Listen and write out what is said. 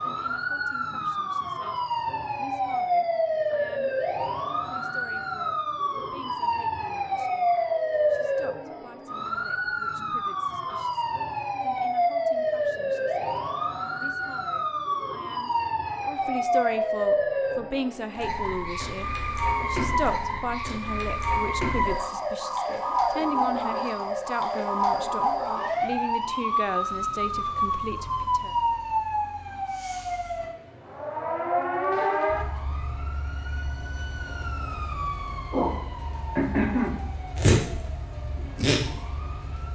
and in a halting fashion she said, "Miss Harlow, I am awfully sorry for being so hateful, Your Ladyship." She stopped, biting her lip, which quivered suspiciously. Then in a halting fashion she said, "Miss Harlow, I am awfully sorry for being so hateful all this year." She stopped, biting her lip, which quivered suspiciously. Turning on her heel, the stout girl marched off, leaving the two girls in a state of complete perturbation.